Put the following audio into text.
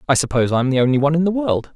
I suppose I'm the only one in the world.